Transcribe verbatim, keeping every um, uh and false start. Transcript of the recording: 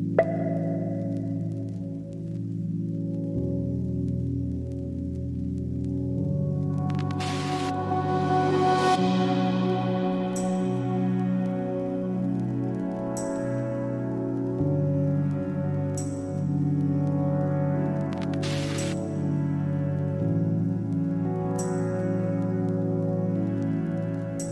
(no speech)